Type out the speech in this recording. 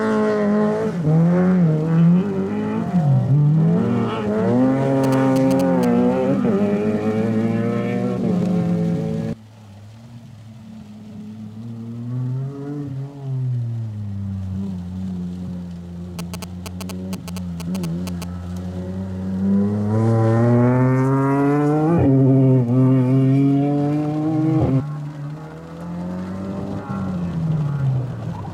(no speech)